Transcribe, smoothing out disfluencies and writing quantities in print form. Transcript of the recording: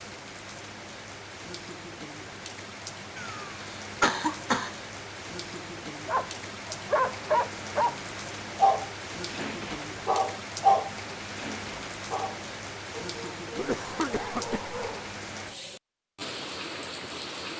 (no speech)